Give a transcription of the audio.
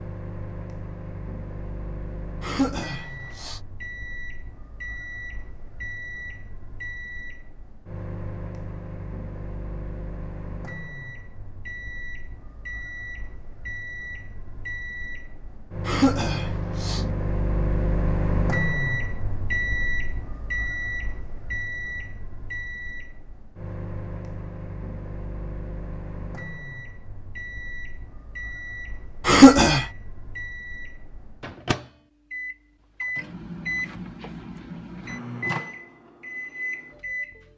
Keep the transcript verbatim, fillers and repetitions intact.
(no speech)